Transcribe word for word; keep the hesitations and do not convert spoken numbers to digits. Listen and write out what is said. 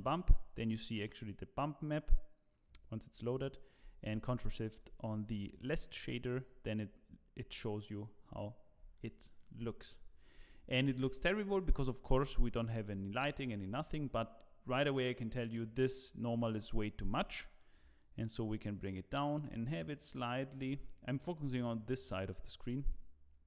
bump, then you see actually the bump map once it's loaded, and Control Shift on the last shader, then it, it shows you how it looks. And it looks terrible because of course we don't have any lighting, any nothing, but right away I can tell you this normal is way too much. And so we can bring it down and have it slightly, I'm focusing on this side of the screen,